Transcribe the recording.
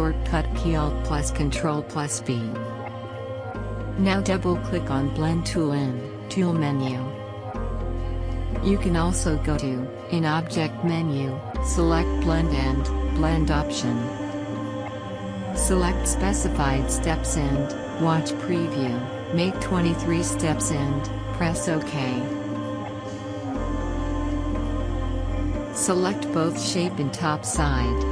Shortcut key Alt plus Control plus B. Now double click on Blend tool in Tool menu. You can also go to in Object menu, select Blend and Blend option. Select specified steps and watch preview, make 23 steps and press OK. Select both shape and top side.